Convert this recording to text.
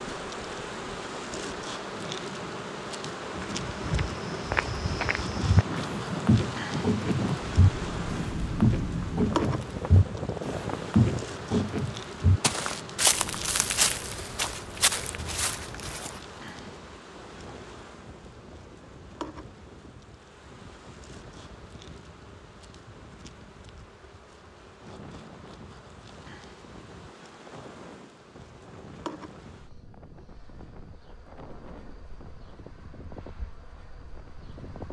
(no speech)